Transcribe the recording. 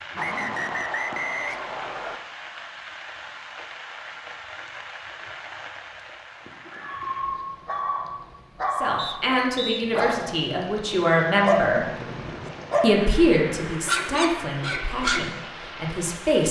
And to the university of which you are a member. He appeared to be stifling with passion, and his face